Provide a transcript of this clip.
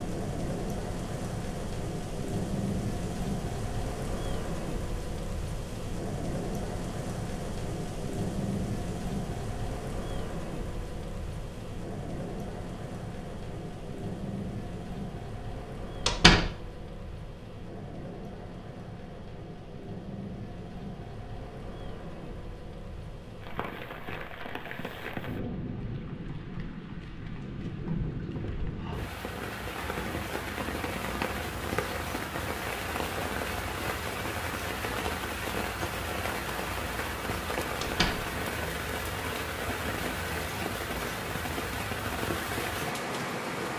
(no speech)